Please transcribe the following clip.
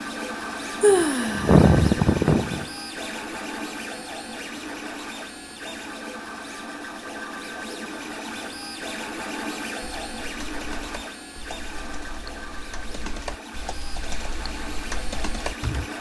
(no speech)